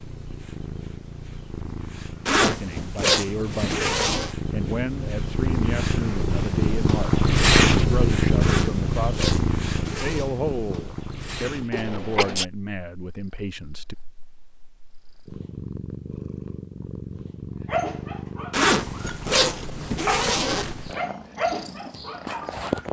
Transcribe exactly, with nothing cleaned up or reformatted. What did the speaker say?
awakening by day or by night. And when, at three in the afternoon of a day in March, his brother shouted from the crossing, "Sail ho!" every man aboard went mad with impatience to